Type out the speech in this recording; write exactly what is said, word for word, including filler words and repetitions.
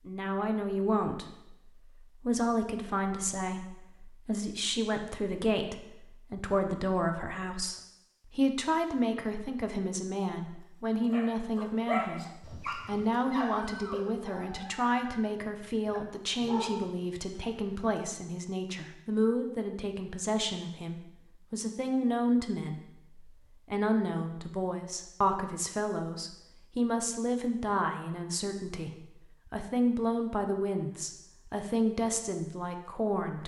"Now I know you won't," was all he could find to say, as she went through the gate and toward the door of her house. He had tried to make her think of him as a man, when he knew nothing of manhood, and now he wanted to be with her and to try to make her feel the change he believed had taken place in his nature. The mood that had taken possession of him was a thing known to men, and unknown to boys. Talk of his fellows, he must live and die in uncertainty, a thing blown by the winds, a thing destined like corn